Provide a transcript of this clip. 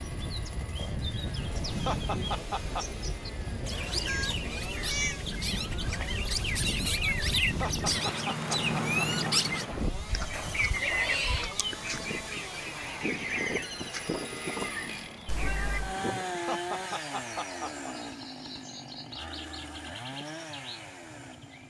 (no speech)